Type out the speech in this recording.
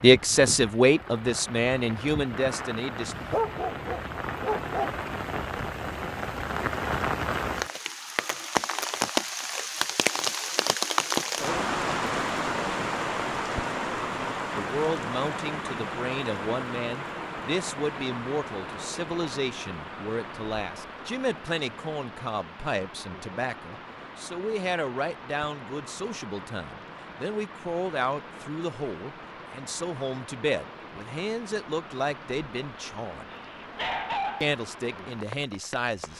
The excessive weight of this man in human destiny the world mounting to the brain of one man, this would be mortal to civilization were it to last. Jim had plenty corn cob pipes and tobacco, so we had a right down good sociable time. Then we crawled out through the hole and so home to bed, with hands that looked like they'd been chawed. Candlestick into handy sizes.